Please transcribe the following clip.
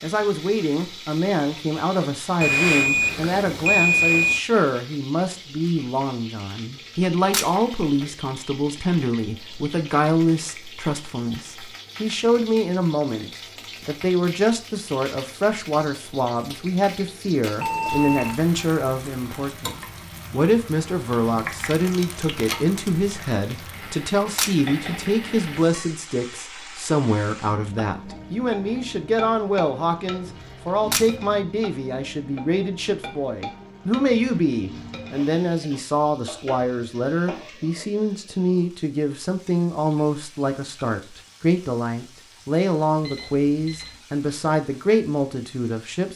As I was waiting, a man came out of a side room, and at a glance I was sure he must be Long John. He had liked all police constables tenderly, with a guileless trustfulness. He showed me in a moment that they were just the sort of freshwater swabs we had to fear in an adventure of importance. What if Mr. Verloc suddenly took it into his head to tell Stevie to take his blessed sticks somewhere out of that? You and me should get on well, Hawkins, for I'll take my Davy I should be rated ship's boy. Who may you be? And then as he saw the squire's letter, he seemed to me to give something almost like a start. Great delight lay along the quays and beside the great multitude of ships